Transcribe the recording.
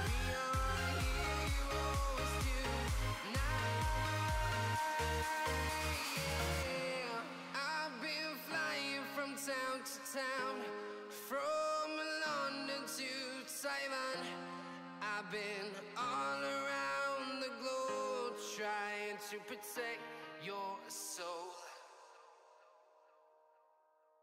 Town to town, from London to Taiwan, I've been all around the globe trying to protect your soul.